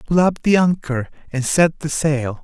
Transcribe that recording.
Pull up the anchor and set the sail.